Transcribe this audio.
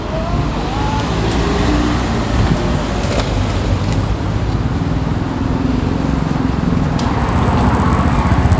(no speech)